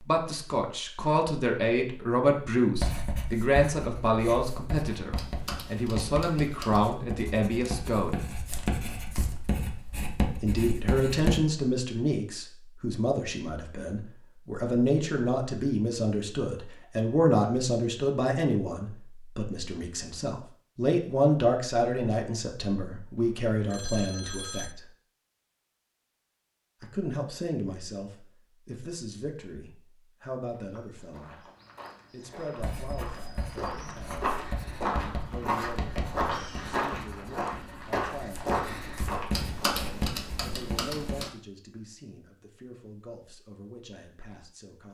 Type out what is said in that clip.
But the Scotch called to their aid Robert Bruce, the grandson of Ballion's competitor, and he was solemnly crowned at the Abbey of Scone. Indeed, her attentions to Mr. Niecks, whose mother she might have been, were of a nature not to be misunderstood, and were not misunderstood by anyone but Mr. Meeks himself. Late one dark Saturday night in September, we carried our plan into effect. I couldn't help saying to myself, if this is victory, how about that other fellow? It spread like wildfire. There were no vestiges to be seen of the fearful gulfs over which I had passed so